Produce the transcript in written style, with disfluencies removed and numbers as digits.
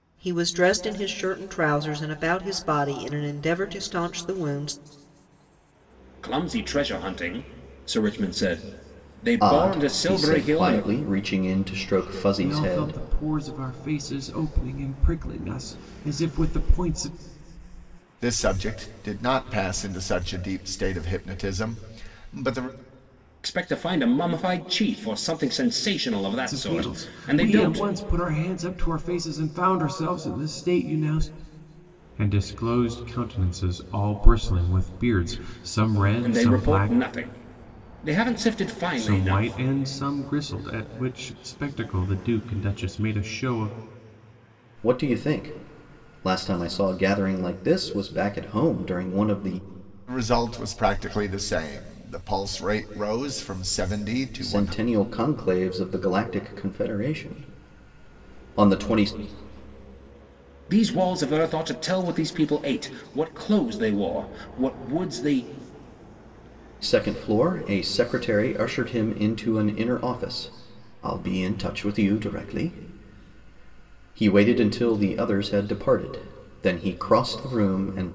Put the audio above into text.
He was dressed in his shirt and trousers, and about his body, in an endeavour to staunch the wounds. "Clumsy treasure hunting," Sir Richmond said. "They bombed a silvery hill," quietly, reaching in to stroke Fuzzy's head. "We all felt the pores of our faces opening and prickling us, as if with the points of..." This subject did not pass into such a deep state of hypnotism, but the... "Expect to find a mummified chief or something sensational of that sort, and they don't." "We at once put our hands up to our faces and found ourselves in the state you now..." And disclosed countenances all bristling with beards, some red, and they some report black, nothing. They haven't sifted finely some enough. White and some gristled, at which spectacle the Duke and Duchess made a show of... What do you think? Last time I saw a gathering like this was back at home during one of the... The result was practically the same. The pulse rate rose from 70 to... Centennial conclaves of the Galactic Confederation. On the 20th... These walls of Earth ought to tell what these people ate, what clothes they wore, what woods they... Second floor, a secretary ushered him into an inner office. "I'll be in touch with you directly." He waited until the others had departed. Then he crossed the room and